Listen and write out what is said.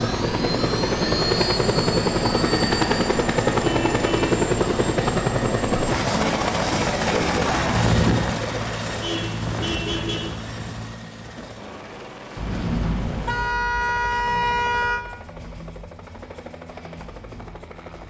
(no speech)